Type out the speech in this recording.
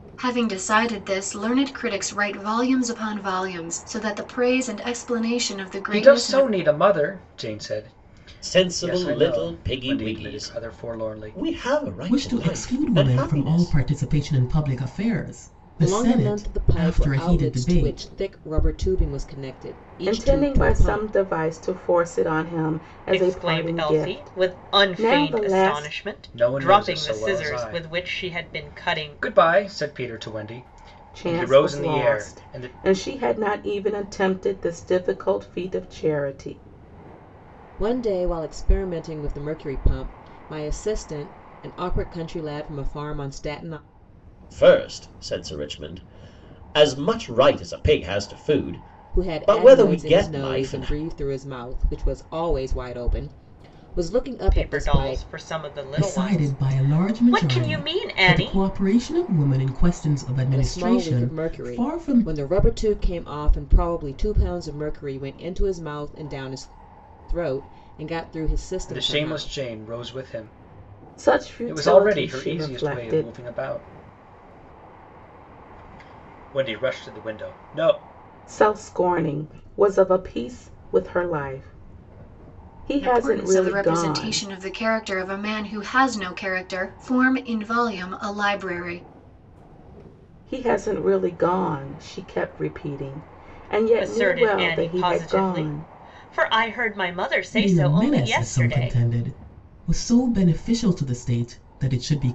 Having decided this, learned critics write volumes upon volumes, so that the praise and explanation of the greatness... He does so need a mother, Jane said. Sensible little piggy wiggies. Rather forlornly. We have a right wish to exclude women from all participation in public affairs. The Senate, after a heated debate, to which thick rubber tubing was connected, intending by some device to force it on him as a parting Elsie, gift. With unfeigned astonishment, dropping the scissors with which she had been cutting. Goodbye, said Peter to Wendy. Chance he rose in the air, and she had not even attempted this difficult feat of charity. One day, while experimenting with the mercury pump, my assistant, an awkward country lad from a farm on Staten Island. First, said Sir Richmond, as much right as a pig has to food, who had but whether we get knife and breathe through his mouth, which was always wide open, was looking up at this pipe for some of the little decided by a large majority. What can you mean, Annie? The cooperation of women in questions of administration, of mercury, far from when the rubber tube came off and probably 2 pounds of mercury went into his mouth and down his throat and got through his system. The shameless Jane rose with him. Such futility, it was already her easiest way of moving about. Wendy rushed to the window. No. Self-scorning was of a piece with her life. He hasn't really the representation of the character of a man who has no character. Form in volume a library. He hasn't really gone, she kept repeating, and yet knew well Annie that he had gone. For I heard my mother say so only yesterday. As some contended, was so beneficial to the state that it should be